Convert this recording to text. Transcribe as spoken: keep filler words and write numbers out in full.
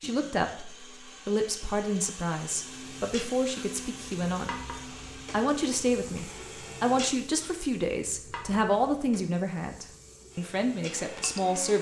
She looked up, her lips parted in surprise, but before she could speak, he went on. I want you to stay with me. I want you, just for a few days, to have all the things you've never had. Your friend may accept a small service